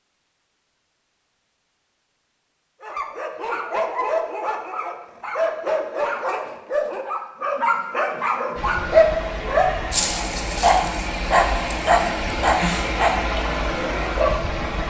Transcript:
(no speech)